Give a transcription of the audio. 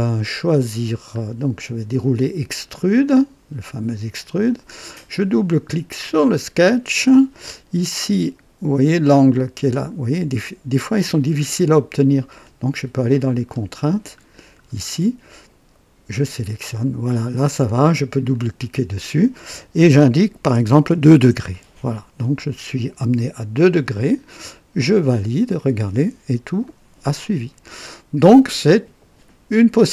choisir, donc je vais dérouler extrude, le fameux extrude. Je double-clique sur le sketch. Ici, vous voyez l'angle qui est là. Vous voyez, des fois, ils sont difficiles à obtenir. Donc, je peux aller dans les contraintes. Ici, je sélectionne. Voilà, là, ça va. Je peux double-cliquer dessus. Et j'indique, par exemple, 2 degrés. Voilà, donc je suis amené à 2 degrés. Je valide, regardez, et tout a suivi. Donc, c'est une possibilité.